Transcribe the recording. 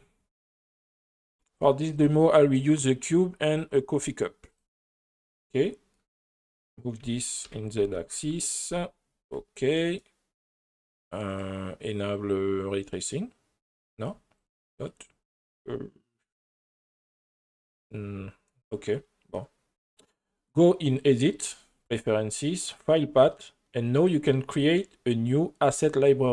For this demo, I will use a cube and a coffee cup. Okay, move this in Z-axis. Okay, enable ray tracing. No, not. Okay, bon. Go in Edit, Preferences, File Path, and now you can create a new asset library.